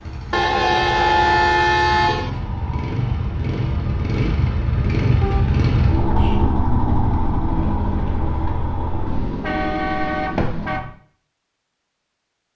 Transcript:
(no speech)